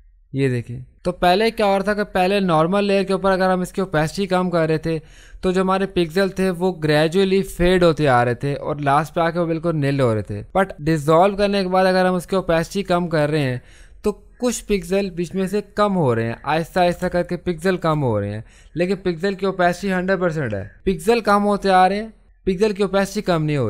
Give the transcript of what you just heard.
ये देखिए। तो पहले क्या हो रहा था कि पहले नॉर्मल लेयर के ऊपर अगर हम इसकी ओपेसिटी कम कर रहे थे तो जो हमारे पिक्सल थे वो ग्रेजुअली फेड होते आ रहे थे और लास्ट पे आके वो बिल्कुल नील हो रहे थे। बट डिसॉल्व करने के बाद अगर हम उसकी ओपेसिटी कम कर रहे हैं तो कुछ पिक्सल बीच में से कम हो रहे हैं, आहिस्ता आहिस्ता करके पिक्सल कम हो रहे हैं, लेकिन पिक्सल की ओपेसिटी 100% है। पिक्सल कम होते आ रहे हैं, पिक्सल की ओपेसिटी कम नहीं हो रही।